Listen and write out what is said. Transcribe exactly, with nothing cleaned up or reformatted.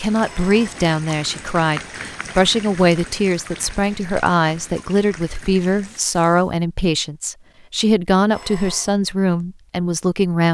cannot breathe down there," she cried, brushing away the tears that sprang to her eyes that glittered with fever, sorrow, and impatience. She had gone up to her son's room and was looking round